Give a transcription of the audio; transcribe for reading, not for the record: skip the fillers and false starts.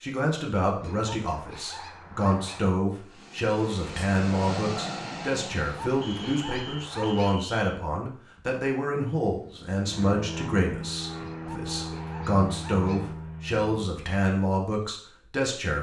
She glanced about the rusty office. Gaunt stove, shelves of hand law books, desk chair filled with newspapers so long sat upon that they were in holes and smudged to grayness. Gaunt stove, shelves of tan law books, desk chair